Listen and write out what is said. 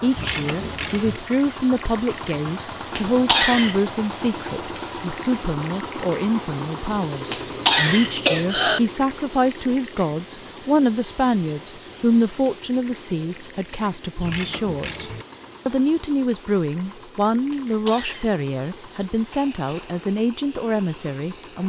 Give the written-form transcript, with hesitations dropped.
Each year he withdrew from the public gaze to hold converse in secret with supernal or infernal powers, and each year he sacrificed to his gods one of the Spaniards whom the fortune of the sea had cast upon his shores. While the mutiny was brewing, Juan Le Rocheferier had been sent out as an agent or emissary of M.